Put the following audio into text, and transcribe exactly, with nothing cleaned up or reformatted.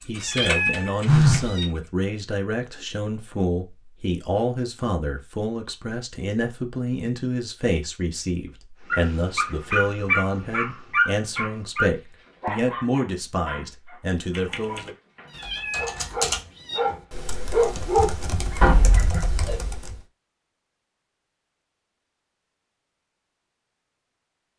He said, and on his Son with rays direct shone full, he all his Father full expressed ineffably into his face received. And thus the filial Godhead answering spake, yet more despised, and to their foes.